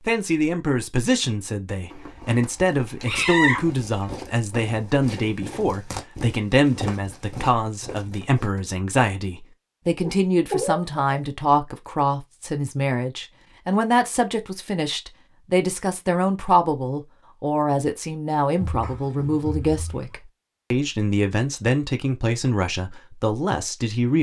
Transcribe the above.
"Fancy the Emperor's position," said they, and instead of extolling Kutuzov as they had done the day before, they condemned him as the cause of the Emperor's anxiety. They continued for some time to talk of Crofts and his marriage, and when that subject was finished, they discussed their own probable, or as it seemed now improbable, removal to Guestwick. Engaged in the events then taking place in Russia, the less did he realize